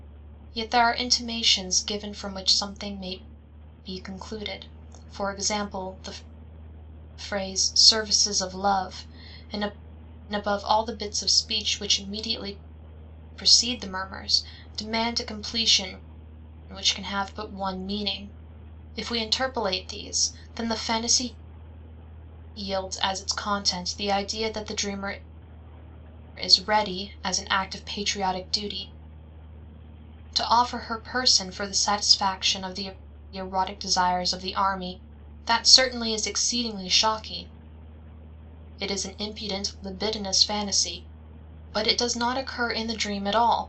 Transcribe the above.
Yet there are intimations given from which something may be concluded. For example, the phrase 'services of love,' and above all the bits of speech which immediately precede the murmurs, demand a completion which can have but one meaning. If we interpolate these, then the fantasy yields as its content the idea that the dreamer is ready, as an act of patriotic duty, to offer her person for the satisfaction of the erotic desires of the army. That certainly is exceedingly shocking. It is an impudent, libidinous fantasy, but it does not occur in the dream at all.